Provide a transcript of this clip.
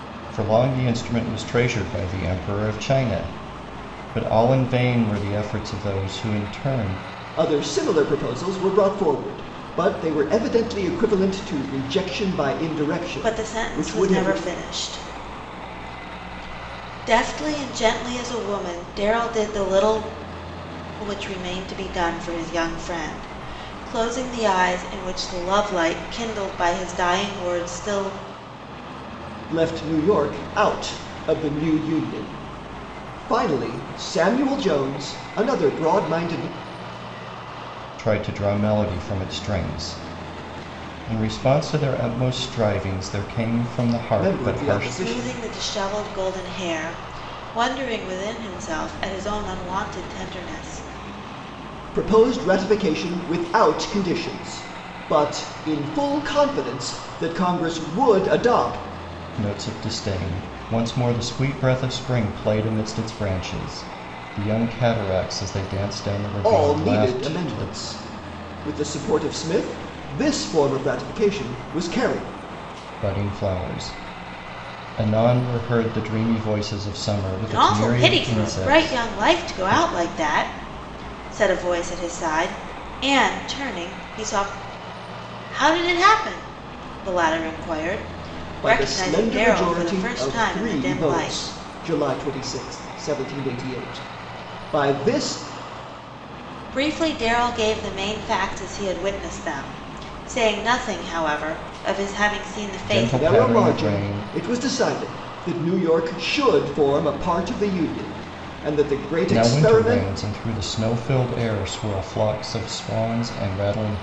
For long the instrument was treasured by the Emperor of China, but all in vain were the efforts of those who in turn... Other similar proposals were brought forward, but they were evidently equivalent to rejection by indirection. But the sentence was never finished. Deftly and gently as a woman, Darrell did the little which remained to be done for his young friend, closing the eyes in which the love light kindled by his dying words still left New York out of the new Union. Finally, Samuel Jones, another broad-minded, tried to draw melody from its strings. In response to their utmost strivings, there came from the heart but harsh... Smoothing the disheveled golden hair, wondering within himself at his own unwonted tenderness. Proposed ratification without conditions, but in full confidence that Congress would adopt notes of disdain. Once more the sweet breath of spring played amidst its branches. The young cataracts, as they danced down the ravine, all needed amendments. With the support of Smith, this form of ratification was carried. Budding flowers. Anon were heard the dreamy voices of summer with its myriad insects. An awful pity for a bright young life to go out like that, said a voice at his side, and, turning, he saw... How did it happen? The latter inquired, recognizing Darrell for the first time in the dim light. July 26, 1788. By this... Briefly, Darrell gave the main facts as he had witnessed them, saying nothing, however, of his having seen the face of narrow margin. It was decided that New York should form a part of the Union, and that the great experiment... Now winter rains, and through the snow-filled air swirl flocks of swans and rattling